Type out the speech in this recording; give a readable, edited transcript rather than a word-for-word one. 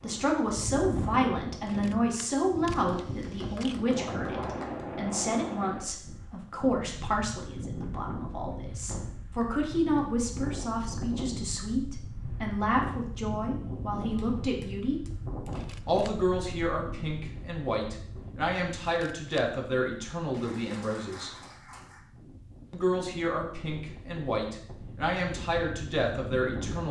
The struggle was so violent and the noise so loud that the old witch heard it, and said at once, "Of course Parsley is at the bottom of all this." For could he not whisper soft speeches to Sweet, and laugh with joy while he looked at Beauty? "All the girls here are pink and white, and I am tired to death of their eternal lily and roses. The girls here are pink and white, and I am tired to death of their eternal